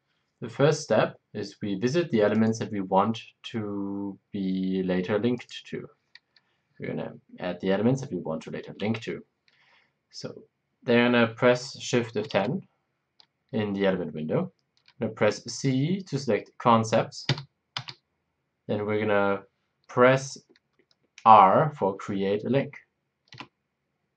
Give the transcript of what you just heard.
The first step is we visit the elements that we want to be later linked to. We're going to add the elements that we want to later link to. So they're going to press Shift F10 in the element window. We're going to press C to select concepts. Then we're going to press R for create a link.